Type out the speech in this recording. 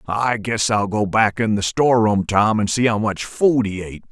I guess I'll go back in the storeroom, Tom, and see how much food he ate.